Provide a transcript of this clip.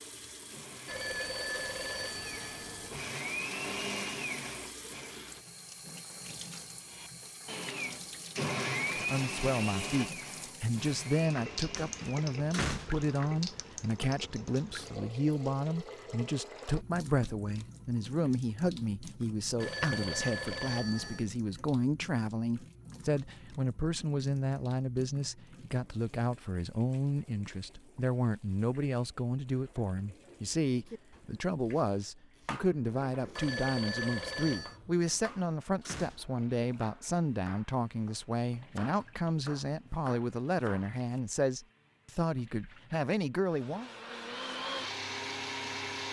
Unswell my feet, and just then I took up one of them and put it on, and I catched a glimpse of a heel bottom, and it just took my breath away. In his room, he hugged me. He was so out of his head for gladness because he was going traveling. Said when a person was in that line of business, he got to look out for his own interest. There weren't nobody else going to do it for him. You see, the trouble was, you couldn't divide up 2 diamonds amongst 3. We was setting on the front steps one day about sundown talking this way, when out comes his Aunt Polly with a letter in her hand and says, thought he could have any girl he wanted.